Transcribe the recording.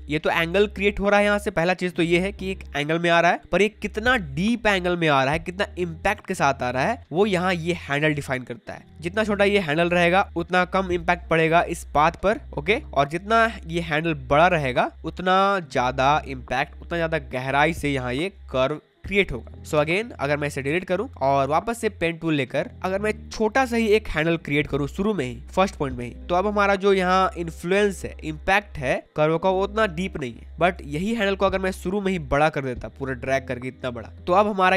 ये तो angle create हो रहा है यहाँ से। पहला चीज तो ये है कि एक एंगल में आ रहा है, पर ये कितना डीप एंगल में आ रहा है, कितना इम्पैक्ट के साथ आ रहा है, वो यहाँ ये हैंडल डिफाइन करता है। जितना छोटा ये हैंडल रहेगा उतना कम इम्पैक्ट पड़ेगा इस पाथ पर, ओके। और जितना ये हैंडल बड़ा रहेगा उतना ज्यादा इम्पैक्ट, उतना ज्यादा गहराई से यहाँ ये कर्व क्रिएट होगा। सो अगेन अगर मैं इसे डिलीट करूं और वापस से पेन टूल लेकर अगर मैं छोटा सा ही एक हैंडल क्रिएट करूं शुरू में ही, फर्स्ट पॉइंट में ही, तो अब हमारा जो यहाँ इन्फ्लुएंस है, इम्पैक्ट है कर्व का, वो उतना डीप नहीं है। बट यही हैंडल को अगर मैं शुरू में ही बड़ा कर देता, पूरा ड्रैग करके इतना बड़ा, तो अब हमारा